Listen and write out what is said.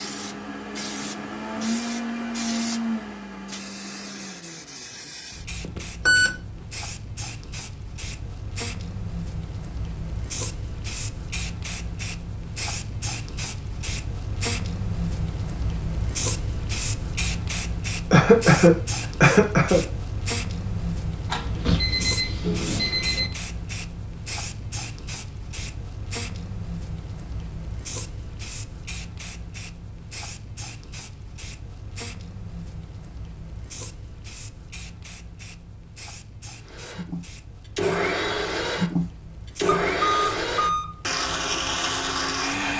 (no speech)